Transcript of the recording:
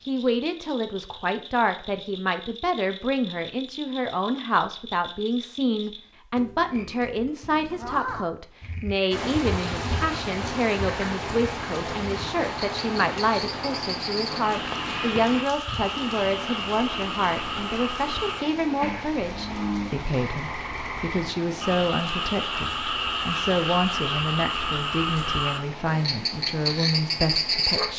He waited till it was quite dark, that he might the better bring her into her own house without being seen, and buttoned her inside his topcoat, nay, even in his passion tearing open his waistcoat and his shirt, that she might lie the closer to his heart. The young girl's pleasant words had warmed her heart, and the refreshment gave her more courage. He paid her, because she was so unprotected, and so wanting in the natural dignity and refinement which are a woman's best protection.